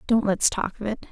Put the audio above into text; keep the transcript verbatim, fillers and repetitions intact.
Don't let's talk of it.